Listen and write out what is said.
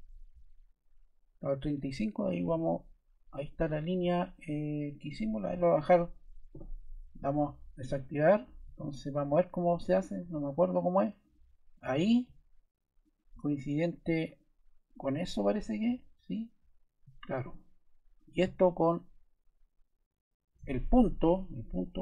a 35. Ahí vamos, ahí está la línea que hicimos, la vamos a bajar, vamos a desactivar. Entonces vamos a ver cómo se hace, no me acuerdo cómo es. Ahí, coincidente con eso parece que, sí, claro. Y esto con el punto